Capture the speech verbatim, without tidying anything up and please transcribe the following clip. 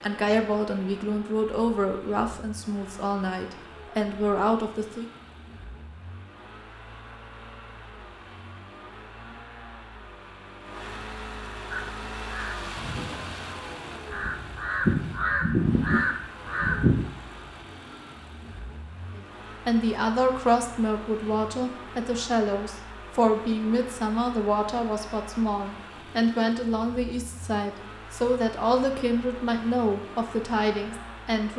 and Geirvord and Viglund rode over rough and smooth all night, and were out of the thick and the other crossed Mirkwood Water at the shallows, for being midsummer the water was but small, and went along the east side, so that all the kindred might know of the tidings, and